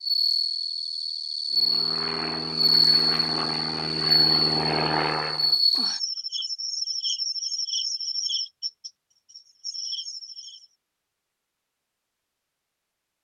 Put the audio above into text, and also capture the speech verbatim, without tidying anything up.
(no speech)